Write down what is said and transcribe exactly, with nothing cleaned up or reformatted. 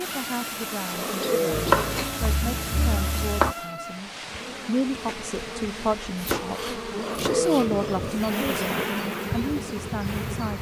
got out of the ground into the road, Fred made a turn towards the parsonage, nearly opposite to Podgens' shop. She saw Lord Lufton on the bosom, and Lucy standing beside